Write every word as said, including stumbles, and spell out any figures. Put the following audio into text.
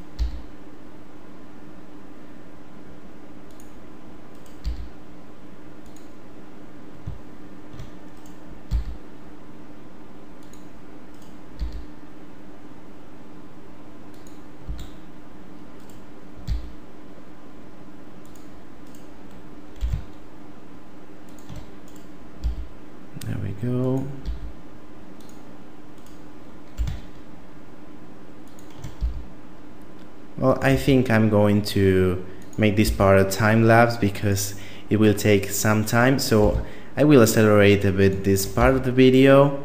There we go. Well, I think I'm going to make this part a time lapse because it will take some time, so I will accelerate a bit this part of the video.